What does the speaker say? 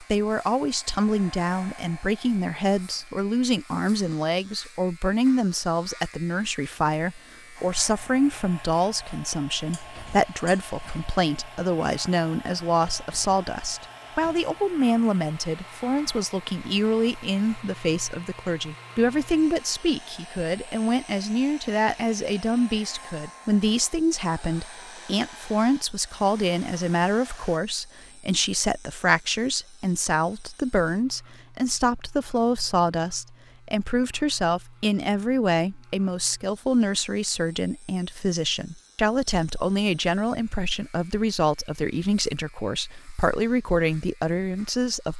They were always tumbling down and breaking their heads, or losing arms and legs, or burning themselves at the nursery fire, or suffering from doll's consumption, that dreadful complaint otherwise known as loss of sawdust. While the old man lamented, Florence was looking eagerly in the face of the clergy. Do everything but speak he could, and went as near to that as a dumb beast could. When these things happened, Aunt Florence was called in as a matter of course, and she set the fractures, and salved the burns, and stopped the flow of sawdust, and proved herself in every way a most skillful nursery surgeon and physician. Shall attempt only a general impression of the result of their evening's intercourse, partly recording the utterances of